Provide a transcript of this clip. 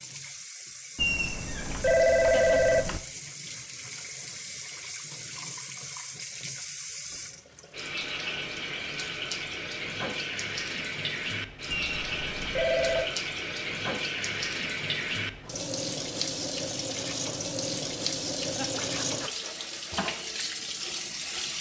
(no speech)